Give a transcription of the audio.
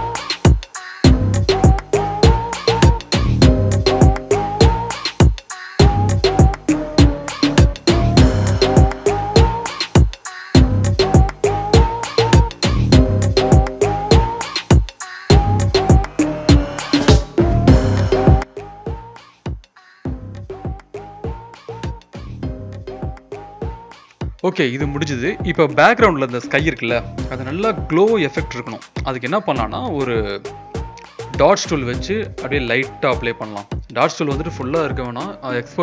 Okay, இது முடிஞ்சது. இப்போ பேக்ரவுண்டில் இந்த ஸ்கை இருக்குல்ல, அது நல்லா க்ளோ எஃபெக்ட் இருக்கணும். அதுக்கு என்ன பண்ணலான்னா, ஒரு டாட்ஸ் டூல் வச்சு அப்படியே லைட்டாக அப்ளை பண்ணலாம். டாட்ஸ் டூல் வந்துட்டு ஃபுல்லாக இருக்க வேணாம், எக்ஸ்போர்ட்